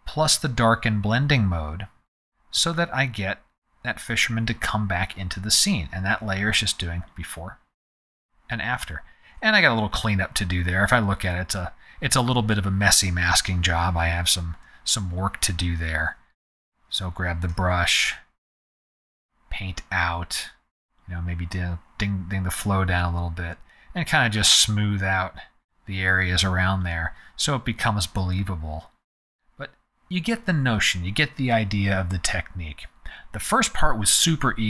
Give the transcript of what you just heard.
plus the darken blending mode so that I get that fisherman to come back into the scene. And that layer is just doing before and after. And I got a little cleanup to do there. If I look at it, it's a little bit of a messy masking job. I have some work to do there. So grab the brush, paint out, maybe ding the flow down a little bit, and kind of just smooth out the areas around there so it becomes believable. But you get the notion, you get the idea of the technique. The first part was super easy.